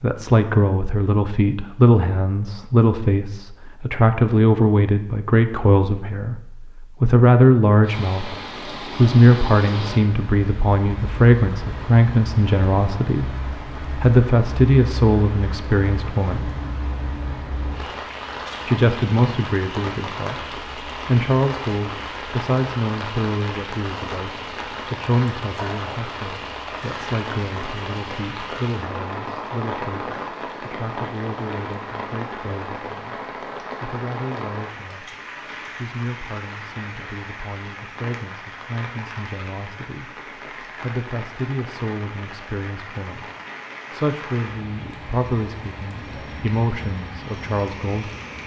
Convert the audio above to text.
That slight girl with her little feet, little hands, little face, attractively overweighted by great coils of hair, with a rather large mouth, whose mere parting seemed to breathe upon you the fragrance of frankness and generosity, had the fastidious soul of an experienced woman. She jested most agreeably with herself, and Charles Gould, besides knowing thoroughly what he was about, had shown himself a real hustler, that slight girl with her little feet, little hands, little face, attractively overweighted by great coils of hair, with a rather large mouth, whose mere parting seemed to breathe upon you the fragrance of frankness and generosity, had the fastidious soul of an experienced woman. Such were the, properly speaking, emotions of Charles Gould.